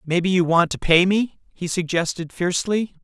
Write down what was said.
Maybe you want to pay me? He suggested fiercely.